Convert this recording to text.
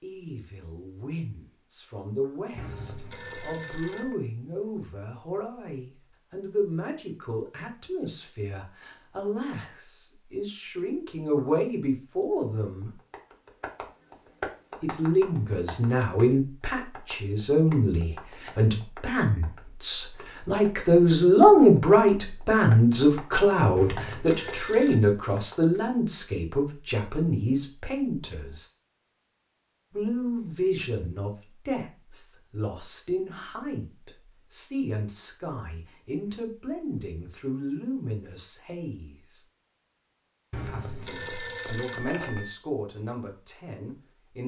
Evil winds from the west are blowing over Horai, and the magical atmosphere, alas, is shrinking away before them. It lingers now in patches only, and bands, like those long bright bands of cloud that train across the landscape of Japanese painters. Blue vision of depth lost in height, sea and sky interblending through luminous haze. And augmenting his score to number 10,